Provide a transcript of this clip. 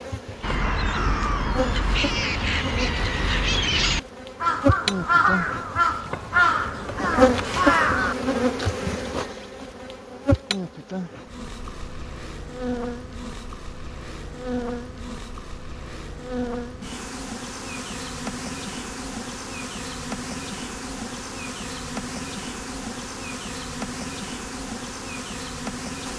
Oh putain.